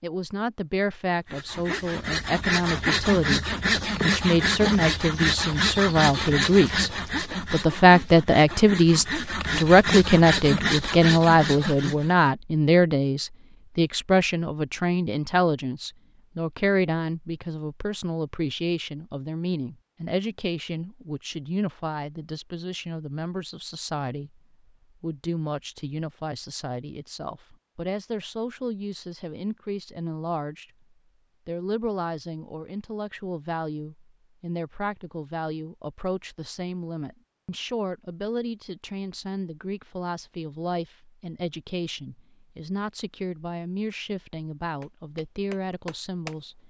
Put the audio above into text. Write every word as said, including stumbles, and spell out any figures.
It was not the bare fact of social and economic utility which made certain activities seem servile to the Greeks, but the fact that the activities directly connected with getting a livelihood were not, in their days, the expression of a trained intelligence, nor carried on because of a personal appreciation of their meaning. An education which should unify the disposition of the members of society would do much to unify society itself. But as their social uses have increased and enlarged, their liberalizing or intellectual value and their practical value approach the same limit. In short, ability to transcend the Greek philosophy of life and education is not secured by a mere shifting about of the theoretical symbols